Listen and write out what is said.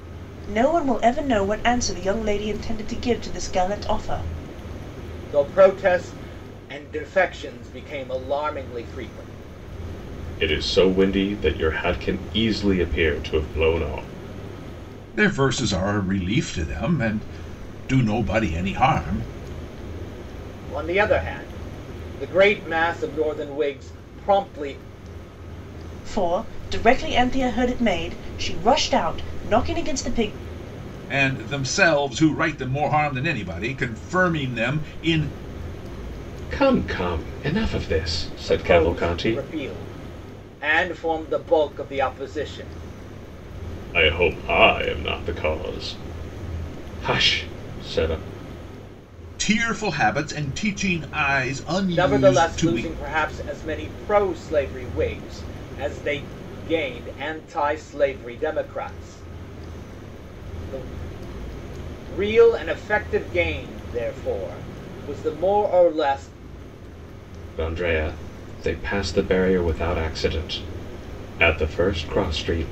No one will ever know what answer the young lady intended to give to this gallant offer. Though protests and defections became alarmingly frequent. It is so windy that your hat can easily appear to have blown off. Their verses are a relief to them, and do nobody any harm. On the other hand, the great mass of Northern Whigs promptly... For, directly Anthea heard it made, she rushed out, knocking against the pig... And themselves, who write them more harm than anybody, confirming them in... Come, enough of this, said Cavalcanti. Repealed, and formed the bulk of the opposition. I hope I am not the cause. Hush, said a... Tearful habits and teaching eyes unused nevertheless to losing perhaps as many pro-slavery Whigs as they gained anti-slavery Democrats. The real and effective gain, therefore, was the more or less... Andrea, they passed the barrier without accident. At the first cross street,